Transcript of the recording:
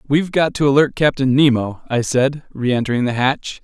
"We've got to alert Captain Nemo," I said, re-entering the hatch.